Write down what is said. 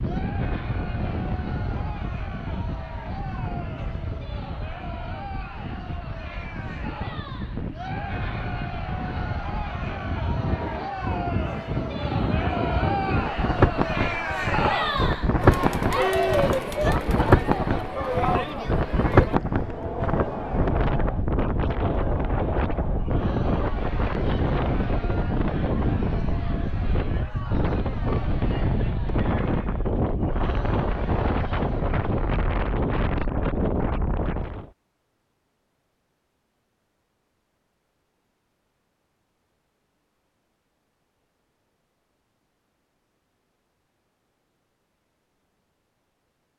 (no speech)